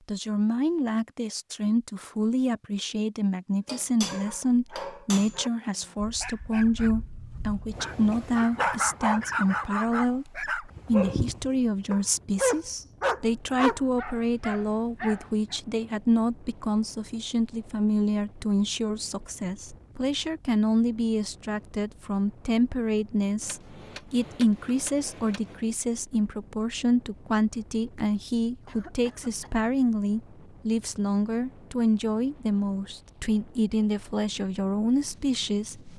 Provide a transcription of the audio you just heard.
Does your mind lack the strength to fully appreciate the magnificent lesson nature has forced upon you, and which no doubt stands unparalleled in the history of your species? They tried to operate a law with which they had not become sufficiently familiar to ensure success. Pleasure can only be extracted from temperateness. It increases or decreases in proportion to quantity, and he who takes sparingly lives longer to enjoy the most. Between eating the flesh of your own species